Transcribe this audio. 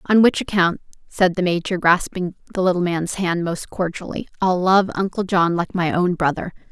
"On which account?" said the Major, grasping the little man's hand most cordially. "I'll love Uncle John like my own brother."